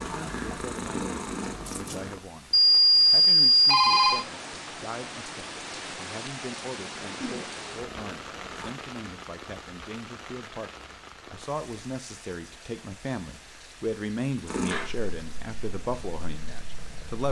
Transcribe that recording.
which I have won. Having received the appointment, died inspector, and having been ordered from Fort Army, then commanded by Captain Dangerfield Harper, I saw it was necessary to take my family, who had remained with me at Sheridan after the buffalo hunting match,